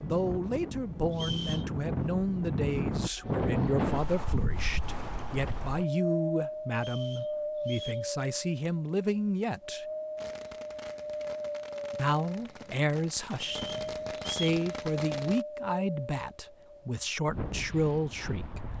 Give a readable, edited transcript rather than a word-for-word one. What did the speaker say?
Though later born than to have known the days wherein your father flourished, yet by you, madam, methinks I see him living yet. Now air is hushed, save for the weak eyed bat with short shrill shriek